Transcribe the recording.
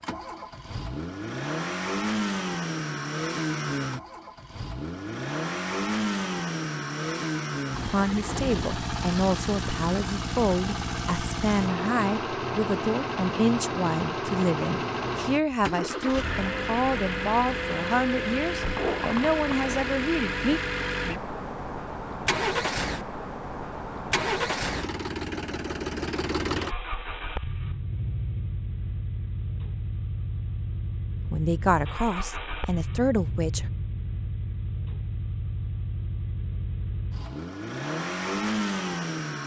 on his table, and also a pallet of fold, a span high, with a door an inch wide, to live in. Here have I stood and called and bawled for 100 years, but no one has ever heeded me. When they got across, and a third of which